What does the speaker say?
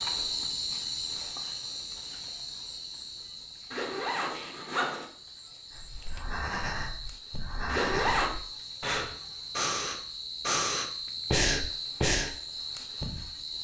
(no speech)